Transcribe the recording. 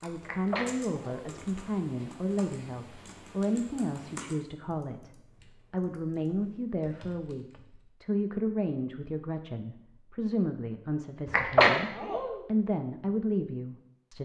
I would hand you over as companion or lady help, or anything else you choose to call it. I would remain with you there for a week, till you could arrange with your Gretchen, presumably unsophisticated, and then I would leave you.